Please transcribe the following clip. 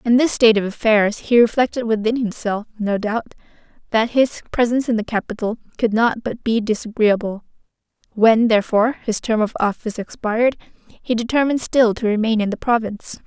In this state of affairs, he reflected within himself, no doubt, that his presence in the capital could not but be disagreeable. When, therefore, his term of office expired, he determined still to remain in the province.